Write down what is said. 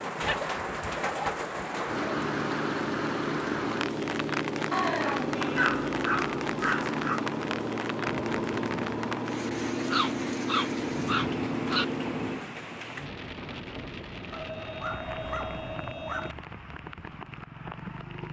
(no speech)